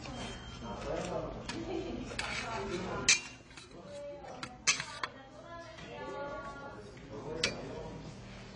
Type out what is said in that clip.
(no speech)